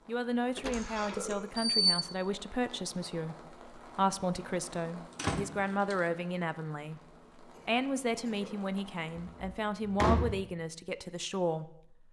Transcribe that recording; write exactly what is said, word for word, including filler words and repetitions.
You are the notary empowered to sell the country house that I wish to purchase, monsieur? Asked Monte Cristo, his grandmother roving in Avonlea. Anne was there to meet him when he came, and found him wild with eagerness to get to the shore.